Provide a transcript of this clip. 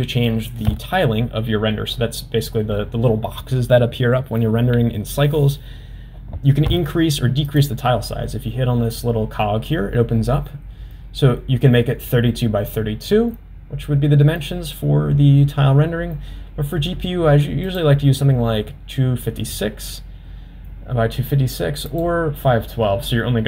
to change the tiling of your render. So that's basically the little boxes that appear up when you're rendering in cycles. You can increase or decrease the tile size. If you hit on this little cog here, it opens up. So you can make it 32 by 32, which would be the dimensions for the tile rendering. But for GPU, I usually like to use something like 256 by 256 or 512. So you're only